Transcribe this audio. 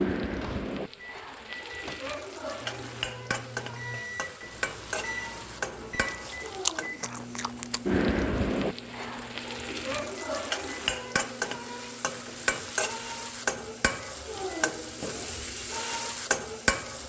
(no speech)